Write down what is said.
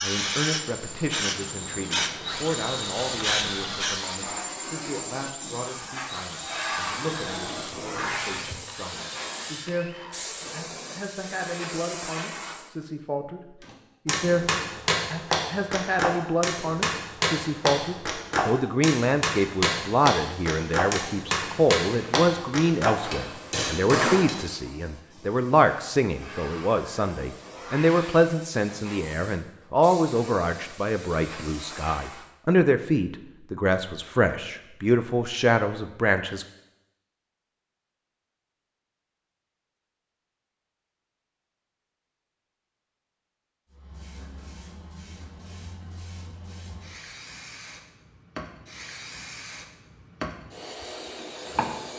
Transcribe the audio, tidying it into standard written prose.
An earnest repetition of this entreaty, poured out in all the agony of such a moment, simply at last brought her to be silent, and to look at him with despairing face and strong lips. "Has the hat any blood upon it?" Sissy faltered. "Has the hat any blood upon it?" Sissy faltered. Though the green landscape was blotted here and there with heaps of coal, it was green elsewhere, and there were trees to see, and there were larks singing, though it was Sunday, and there were pleasant scents in the air, and all was overarched by a bright blue sky. Under their feet the grass was fresh, beautiful shadows of branches